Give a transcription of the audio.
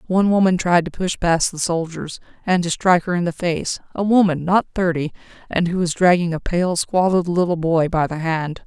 One woman tried to push past the soldiers and to strike her in the face, a woman not 30, and who was dragging a pale, squalid little boy by the hand.